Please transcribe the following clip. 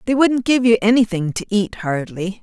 They wouldn't give you anything to eat hardly.